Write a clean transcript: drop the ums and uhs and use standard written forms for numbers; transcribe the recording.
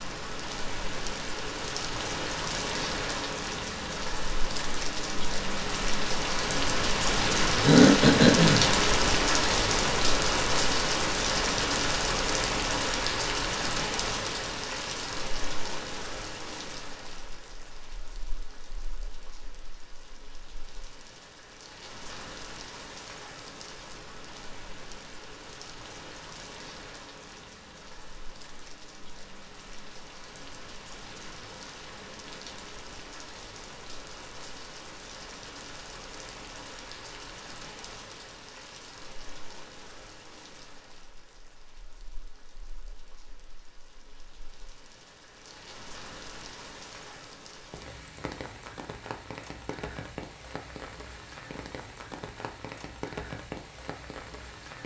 (no speech)